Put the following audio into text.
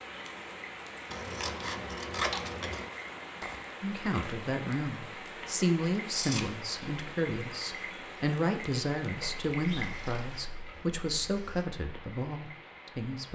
Encounter that room, seemly of semblance and courteous, and right desirous to win that prize which was so coveted of all things